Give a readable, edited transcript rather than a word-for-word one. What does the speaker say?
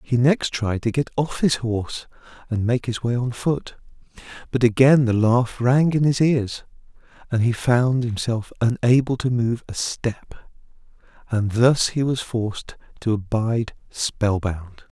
He next tried to get off his horse and make his way on foot, but again the laugh rang in his ears, and he found himself unable to move a step, and thus he was forced to abide spellbound.